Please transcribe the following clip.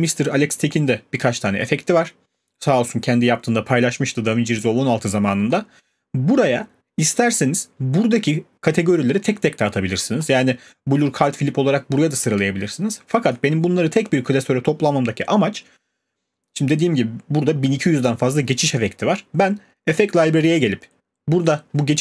Mr. Alex Tek'in de birkaç tane efekti var. Sağ olsun kendi yaptığında paylaşmıştı DaVinci Resolve 16 zamanında. Buraya isterseniz buradaki kategorileri tek tek dağıtabilirsiniz. Yani Blur, Kalt, Flip olarak buraya da sıralayabilirsiniz. Fakat benim bunları tek bir klasöre toplamamdaki amaç, şimdi dediğim gibi burada 1200'den fazla geçiş efekti var. Ben Effect Library'ye gelip burada bu geçiş